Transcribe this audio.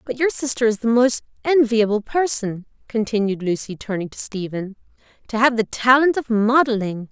But your sister is the most enviable person," continued Lucy, turning to Stephen. "To have the talent of modelling.